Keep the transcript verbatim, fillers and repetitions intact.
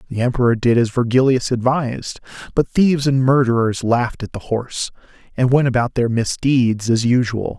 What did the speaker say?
The emperor did as Virgilius advised, but thieves and murderers laughed at the horse, and went about their misdeeds as usual.